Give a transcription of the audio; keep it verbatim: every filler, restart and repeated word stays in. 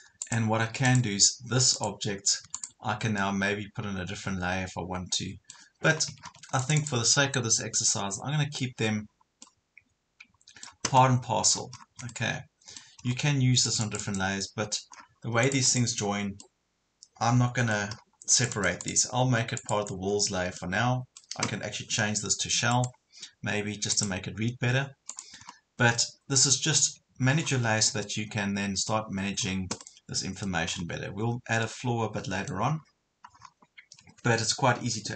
And what I can do is this object I can now maybe put in a different layer if I want to, but I think for the sake of this exercise I'm going to keep them part and parcel. Okay, you can use this on different layers, but the way these things join, I'm not going to separate these. I'll make it part of the walls layer for now. I can actually change this to shell maybe just to make it read better, but this is just manage your layer so that you can then start managing this information better. We'll add a floor a bit later on, but it's quite easy to